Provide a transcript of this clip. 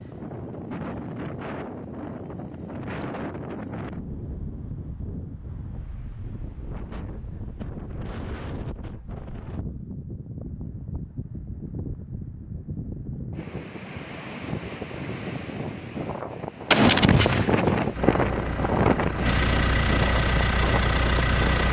(no speech)